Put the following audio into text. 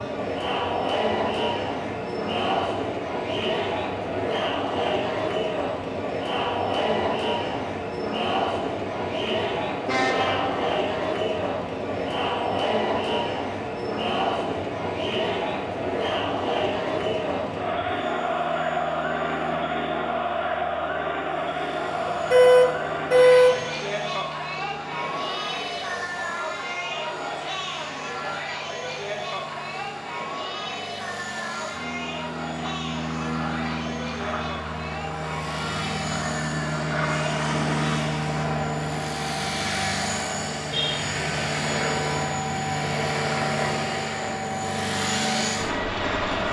(no speech)